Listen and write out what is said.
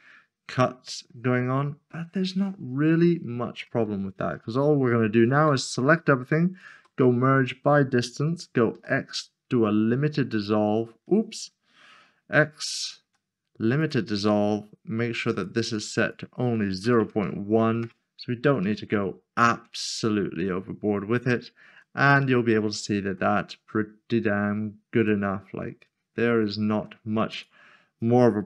cuts going on, but there's not really much problem with that, because all we're going to do now is select everything, go merge by distance, go X, do a limited dissolve, X limited dissolve, make sure that this is set to only 0.1, so we don't need to go absolutely overboard with it, and you'll be able to see that that's pretty damn good enough. Like, there is not much more of a